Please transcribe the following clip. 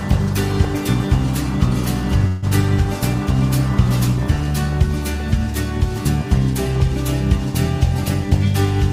(no speech)